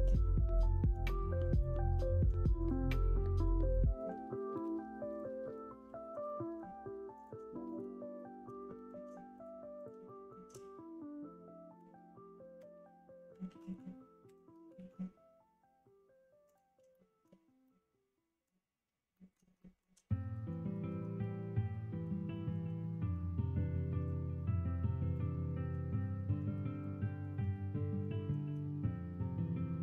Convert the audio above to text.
(no speech)